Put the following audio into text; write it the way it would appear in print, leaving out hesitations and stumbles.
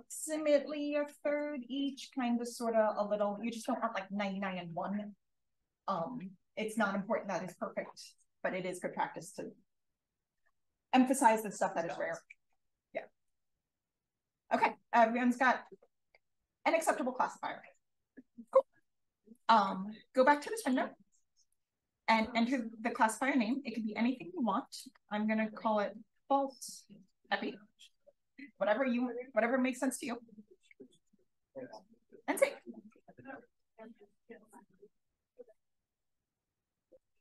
approximately a third each, kind of, sort of, a little. You just don't want like 99 and 1. It's not important that it's perfect, but it is good practice to emphasize the stuff that is rare. Yeah. Okay, everyone's got an acceptable classifier. Cool. Go back to this window and enter the classifier name. It could be anything you want. I'm gonna call it Vault Epi. Whatever makes sense to you. And save.